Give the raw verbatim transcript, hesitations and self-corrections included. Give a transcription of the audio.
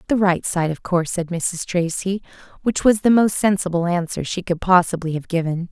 "The right side, of course," said Missus Tracy, which was the most sensible answer she could possibly have given.